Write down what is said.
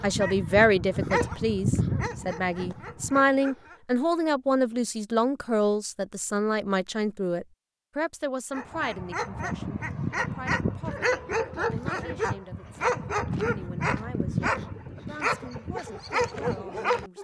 I shall be very difficult to please, said Maggie, smiling and holding up one of Lucy's long curls that the sunlight might shine through it. Perhaps there was some pride in the confession, pride of poverty, and not be ashamed of itself. Only when I was young, Branscombe wasn't